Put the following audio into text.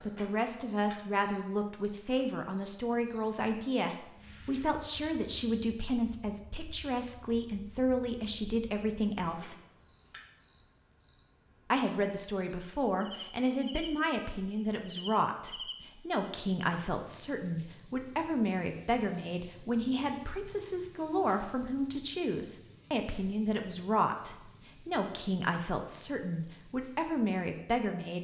but the rest of us rather looked with favor on the Story Girl's idea. We felt sure that she would do penance as picturesquely and thoroughly as she did everything else. I had read the story before, and it had been my opinion that it was rot. No king, I felt certain, would ever marry a beggar maid when he had princesses galore from whom to choose. My opinion that it was rot. No king, I felt certain, would ever marry a beggar maid